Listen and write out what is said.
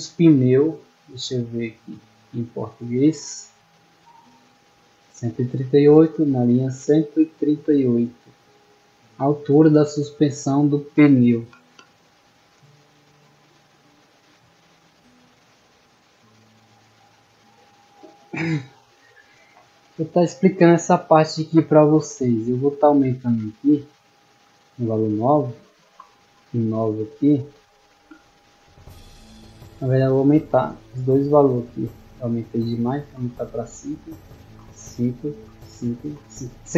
pneu, deixa eu ver aqui em português, 138 na linha 138, altura da suspensão do pneu. Eu estou explicando essa parte aqui para vocês. Eu vou estar aumentando aqui o valor 9 aqui. Na verdade eu vou aumentar os dois valores aqui. Eu aumentei demais, vou aumentar para 5, 5, 5, 5.